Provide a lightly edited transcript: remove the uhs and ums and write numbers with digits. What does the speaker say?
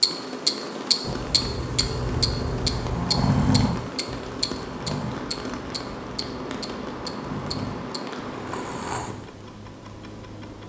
(no speech)